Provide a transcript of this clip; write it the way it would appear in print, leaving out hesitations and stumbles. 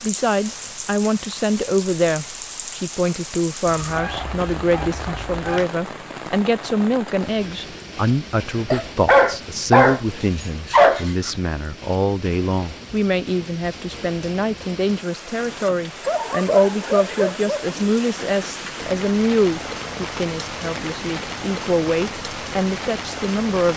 Besides, I want to send over there," she pointed to a farmhouse not a great distance from the river, "and get some milk and eggs." Unutterable thoughts assembled within him in this manner all day long. "We may even have to spend the night in dangerous territory, and all because you're just as mulish as a mule," he finished helplessly. "Equal weight, and attached a number of